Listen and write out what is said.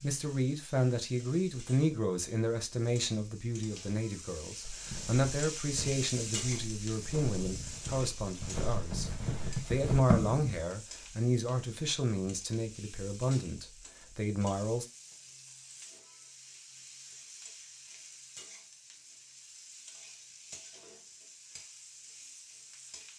Mr. Reid found that he agreed with the Negroes in their estimation of the beauty of the native girls, and that their appreciation of the beauty of European women corresponded with ours. They admire long hair and use artificial means to make it appear abundant. They admire also